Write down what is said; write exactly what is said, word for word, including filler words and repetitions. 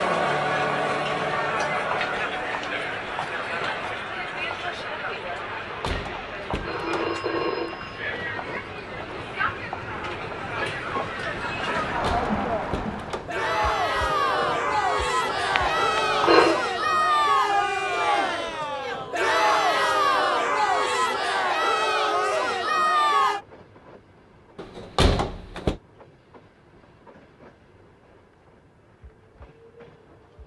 (no speech)